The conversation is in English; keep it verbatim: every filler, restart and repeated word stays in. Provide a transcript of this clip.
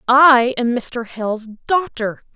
I am Mister Hill's doctor.